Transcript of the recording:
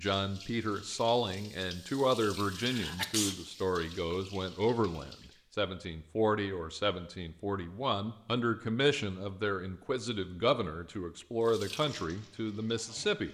John Peter Salling and 2 other Virginians, who the story goes, went overland, 1740 or 1741, under commission of their inquisitive governor to explore the country to the Mississippi.